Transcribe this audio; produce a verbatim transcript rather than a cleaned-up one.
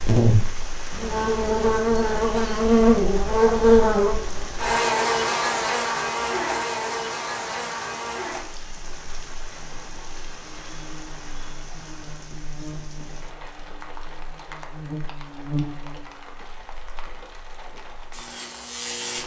(no speech)